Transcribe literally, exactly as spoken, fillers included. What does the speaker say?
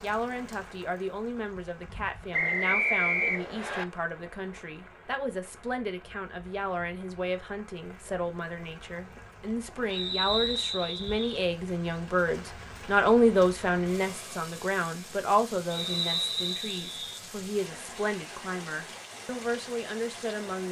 Yowler and Tufty are the only members of the cat family now found in the eastern part of the country. That was a splendid account of Yowler and his way of hunting, said Old Mother Nature. In the spring, Yowler destroys many eggs and young birds, not only those found in nests on the ground, but also those in nests in trees, for he is a splendid climber. Universally understood among